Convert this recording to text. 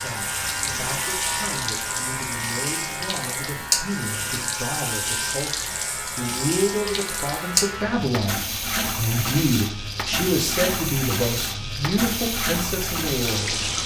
Fastest time that community knows now to the kingdom to God of the culture who ruled over the province of Babylon. Indeed, she was said to be the most beautiful princess in the world.